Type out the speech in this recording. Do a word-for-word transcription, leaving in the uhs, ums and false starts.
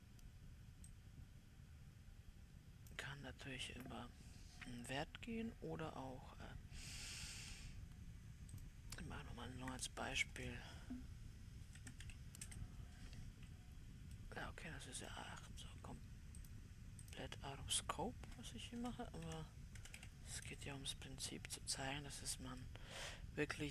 Kann natürlich über einen Wert gehen oder auch, äh, ich mache nochmal nur als Beispiel. Ja, okay, das ist ja acht, so komplett out of scope, was ich hier mache, aber es geht ja ums Prinzip zu zeigen, dass es man wirklich